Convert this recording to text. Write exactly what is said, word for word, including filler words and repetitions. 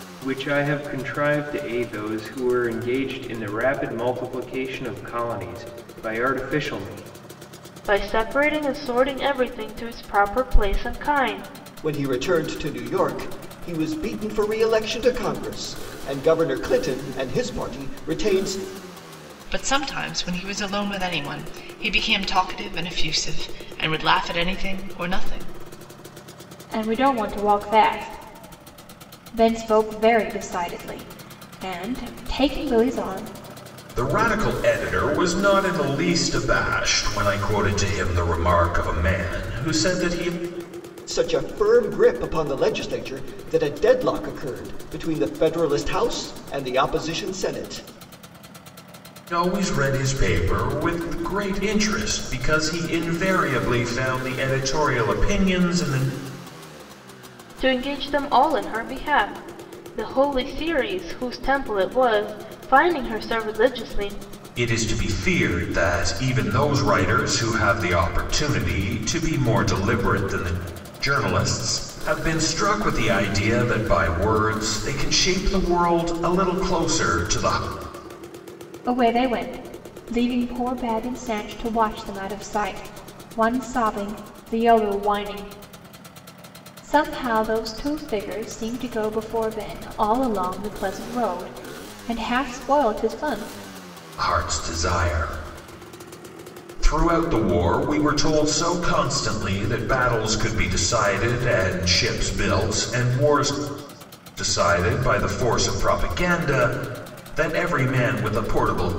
which I have contrived to aid those who were engaged in the rapid multiplication of colonies by artificial means. By separating and sorting everything to its proper place and kind. When he returned to New York, he was beaten for re-election to Congress, and Governor Clinton and his party retained. But sometimes, when he was alone with anyone, he became talkative and effusive, and would laugh at anything or nothing. And we don't want to walk fast. Ben spoke very decidedly, and, taking Billy's arm, the radical editor was not in the least abashed when I quoted to him the remark of a man who said that he such a firm grip upon the legislature that a deadlock occurred between the Federalist House and the opposition Senate. He always read his paper with great interest because he invariably found the editorial opinions and the to engage them all in her behalf. The Holy Series, whose temple it was, finding her so religiously. It is to be feared that even those writers who have the opportunity to be more deliberate than the journalists have been struck with the idea that by words they can shape the world a little closer to the... Away they went, leaving poor Bab and Sanch to watch them out of sight, one sobbing, the other whining. Somehow those two figures seemed to go before Ben all along the pleasant road, and half spoiled his fun. Heart's desire. Throughout the war, we were told so constantly that battles could be decided and ships built, and wars decided by the force of propaganda, that every man with a portable